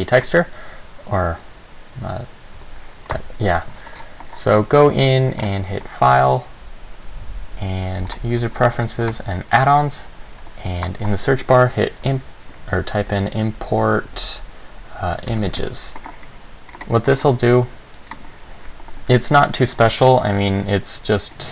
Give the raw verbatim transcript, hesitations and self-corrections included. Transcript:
texture, or uh, yeah. So go in and hit File and User Preferences and Add-ons, and in the search bar hit imp or type in import uh, images. What this will do, it's not too special. I mean, it's just